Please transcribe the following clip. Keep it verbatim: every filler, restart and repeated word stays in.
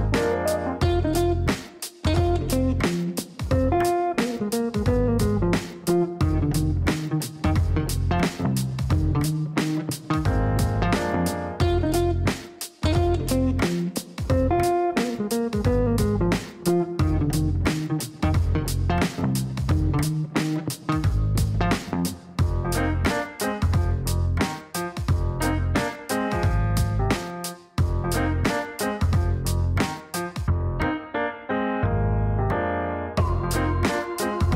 (no speech)